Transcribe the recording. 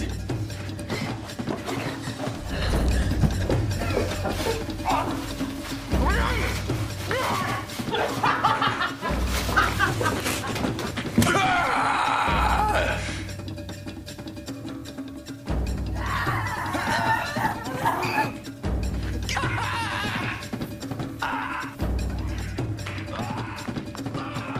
(no speech)